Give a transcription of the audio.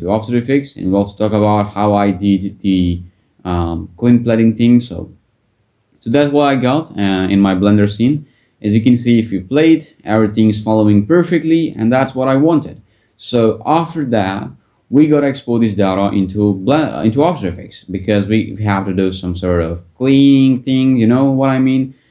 Go After Effects, and we'll also talk about how I did the clean plating thing. So that's what I got in my Blender scene. As you can see, if you play it, everything's following perfectly, and that's what I wanted. So after that, we gotta export this data into After Effects, because we have to do some sort of cleaning thing, you know what I mean?